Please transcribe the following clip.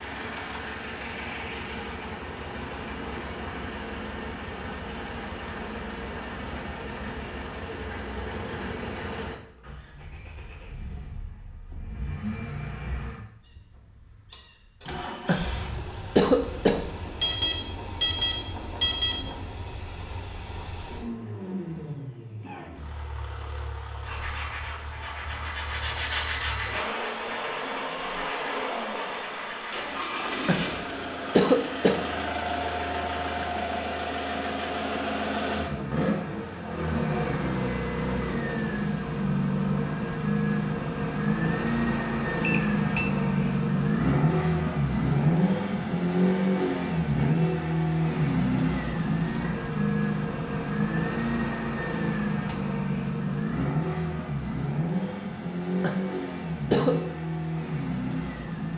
(no speech)